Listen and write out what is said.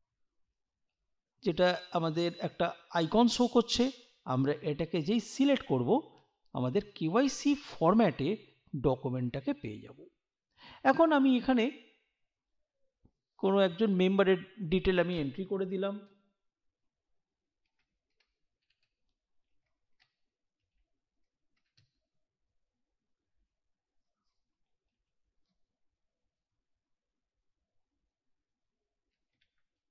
যেটা আমাদের একটা আইকন শো করছে, আমরা এটাকে যেই সিলেক্ট করব আমাদের কেওয়াইসি ফরম্যাটে ডকুমেন্টটাকে পেয়ে যাব। এখন আমি এখানে কোনো একজন মেম্বারের ডিটেল আমি এন্ট্রি করে দিলাম।